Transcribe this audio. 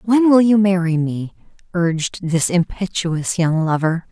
"When will you marry me?" urged this impetuous young lover.